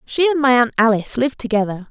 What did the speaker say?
She and my Aunt Alice lived together.